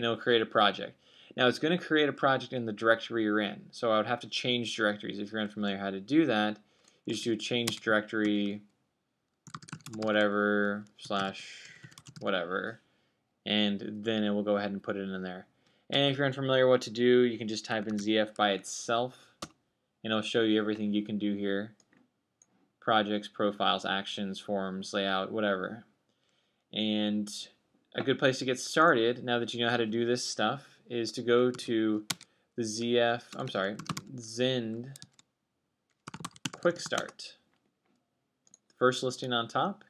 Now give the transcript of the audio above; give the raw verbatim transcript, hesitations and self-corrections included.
and it'll create a project. Now it's going to create a project in the directory you're in. So I would have to change directories. If you're unfamiliar how to do that, you just do change directory whatever slash whatever, and then it will go ahead and put it in there. And if you're unfamiliar what to do, you can just type in Z F by itself, and it'll show you everything you can do here. Projects, profiles, actions, forms, layout, whatever. And a good place to get started, now that you know how to do this stuff, is to go to the Z F, I'm sorry, Zend Quick Start. First listing on top,